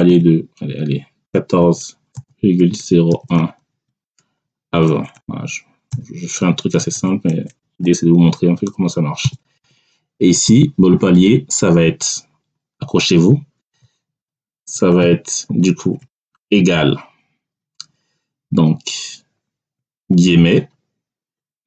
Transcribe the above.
de 14,01 avant. Voilà, je fais un truc assez simple, mais l'idée c'est de vous montrer en fait comment ça marche. Et ici, bon, le palier, ça va être, accrochez-vous, ça va être du coup égal. Donc, guillemets,